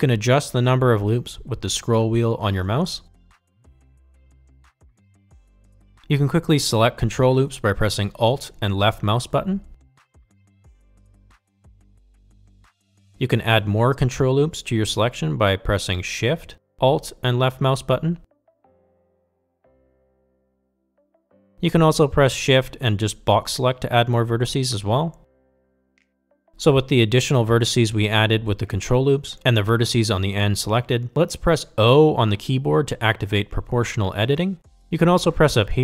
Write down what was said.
can adjust the number of loops with the scroll wheel on your mouse. You can quickly select control loops by pressing Alt and left mouse button. You can add more control loops to your selection by pressing Shift, Alt, and left mouse button. You can also press Shift and just box select to add more vertices as well. So with the additional vertices we added with the control loops and the vertices on the end selected, let's press O on the keyboard to activate proportional editing. You can also press up here